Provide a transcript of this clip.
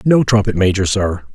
No trumpet major, sir.